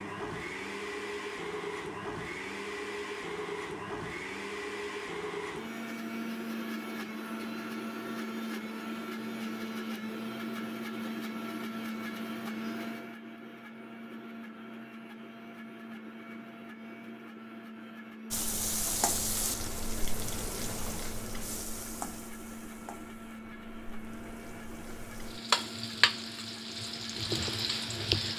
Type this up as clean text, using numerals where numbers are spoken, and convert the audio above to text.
(no speech)